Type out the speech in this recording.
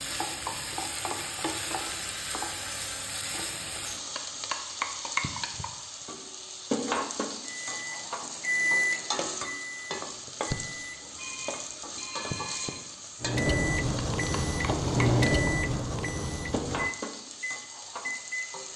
(no speech)